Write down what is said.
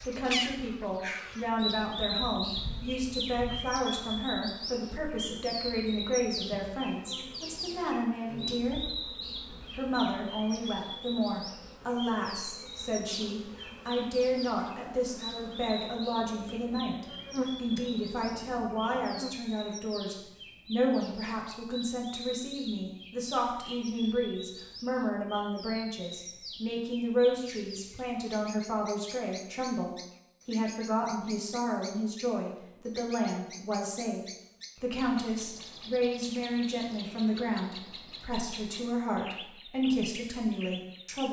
The country people round about their home used to beg flowers from her for the purpose of decorating the graves of their friends. "What's the matter, Nanny dear?" Her mother only wept the more. "Alas!" said she, "I dare not at this hour beg a lodging for the night. Indeed, if I tell why I was turned out of doors, no one perhaps will consent to receive me." The soft evening breeze murmured among the branches, making the rose trees planted on her father's grave tremble. He had forgotten his sorrow in his joy that the lamb was safe. The Countess raised Mary gently from the ground, pressed her to her heart, and kissed her tenderly. Trouble